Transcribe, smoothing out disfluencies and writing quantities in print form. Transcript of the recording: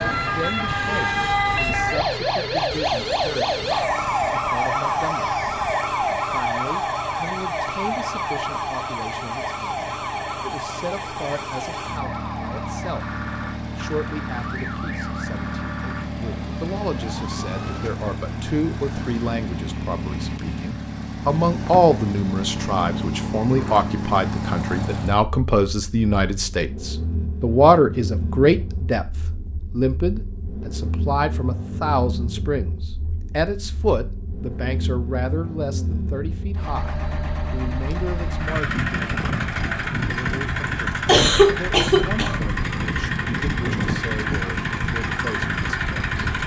Then the king and subsequently bidden Ferdinand, the Count of Montgomery. Finally, having obtained a sufficient population of its own, it was set apart as a county by itself, shortly after the peace of 1783. Philologists have said that there are but 2 or 3 languages, properly speaking, among all the numerous tribes which formerly occupied the country that now composes the United States. The water is of great depth, limpid, and supplied from 1,000 springs. At its foot, the banks are rather less than 30 feet high, the remainder of its margin being there is one point at which we would wish to say where the closing of this place.